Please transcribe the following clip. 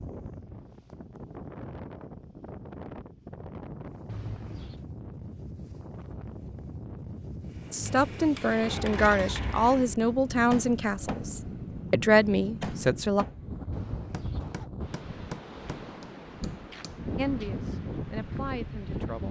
Stuffed and furnished and garnished all his noble towns and castles. I dread me, said Sir Lionel, envious, and applieth him to trouble.